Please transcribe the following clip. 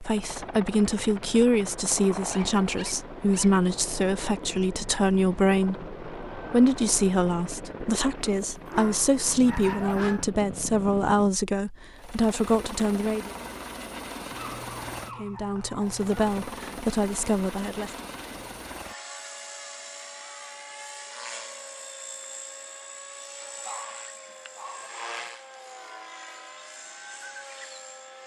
Faith, I begin to feel curious to see this enchantress, who has managed so effectually to turn your brain. When did you see her last? The fact is, I was so sleepy when I went to bed several hours ago that I forgot to turn the radio. I came down to answer the bell that I discovered I had left.